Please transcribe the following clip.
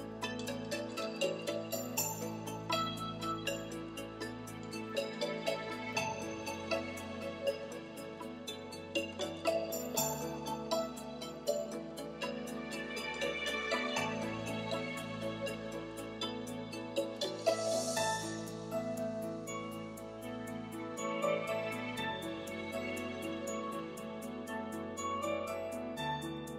(no speech)